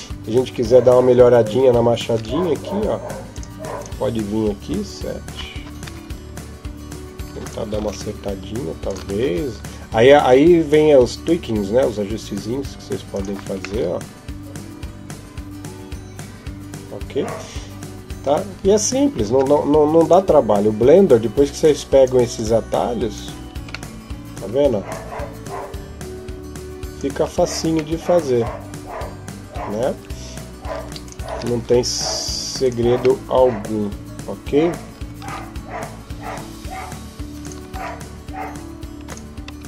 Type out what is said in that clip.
Se a gente quiser dar uma melhoradinha na machadinha aqui, ó, pode vir aqui, 7. Tentar dar uma acertadinha, talvez. Aí vem os tweakings, né, os ajustezinhos que vocês podem fazer, ó. Ok? Tá? E é simples, não dá trabalho. O Blender, depois que vocês pegam esses atalhos, tá vendo? Fica facinho de fazer, né? Não tem segredo algum, ok?